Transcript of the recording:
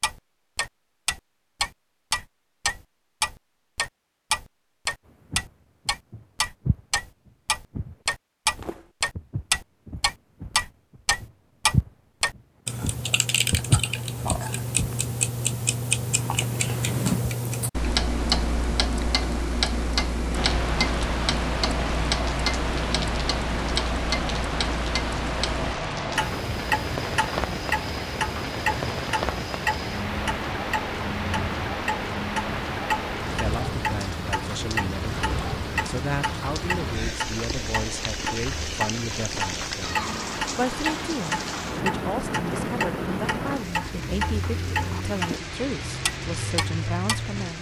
So that out in the woods, the other boys had great fun with their family. Verse 13, which Austin discovered in that island in 1850, telling the truth, was certain Brown's command.